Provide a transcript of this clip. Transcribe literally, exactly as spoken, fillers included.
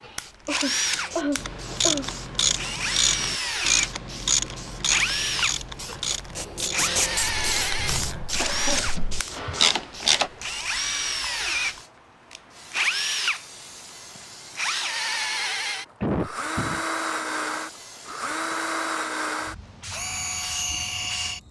(no speech)